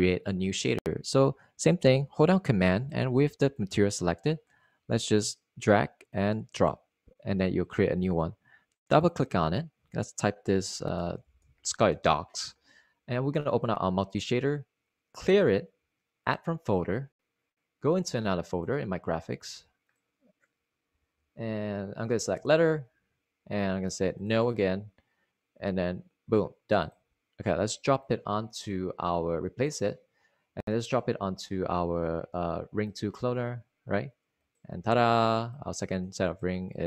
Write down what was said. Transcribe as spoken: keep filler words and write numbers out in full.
create a new shader. So same thing, hold down Command, and with the material selected, let's just drag and drop, and then you'll create a new one. Double click on it. Let's type this, uh, let's call it docs. And we're going to open up our multi-shader, clear it, add from folder, go into another folder in my graphics. And I'm going to select letter, and I'm going to say no again, and then boom, done. Okay, let's drop it onto our, replace it, and let's drop it onto our uh, ring two cloner, right? And ta-da, our second set of ring